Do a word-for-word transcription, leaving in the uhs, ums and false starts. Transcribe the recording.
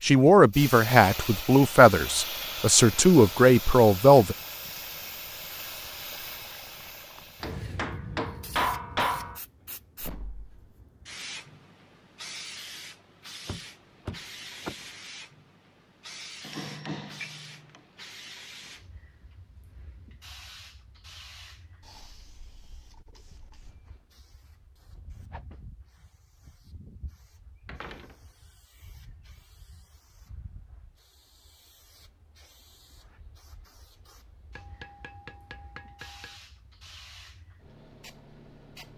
She wore a beaver hat with blue feathers, a surtout of gray pearl velvet.